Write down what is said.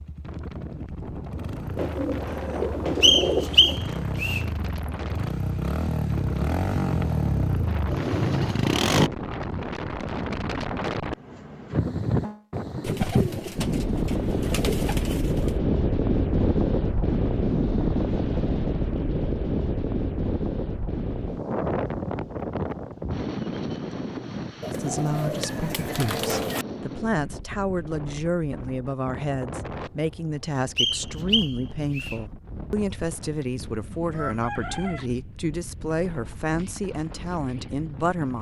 Largest pocket. The plants towered luxuriantly above our heads, making the task extremely painful. Brilliant festivities would afford her an opportunity to display her fancy and talent in buttermilk.